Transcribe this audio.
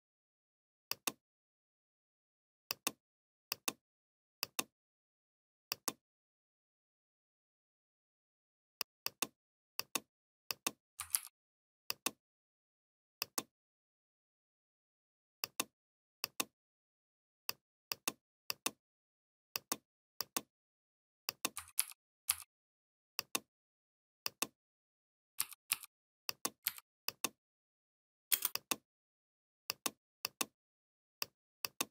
(no speech)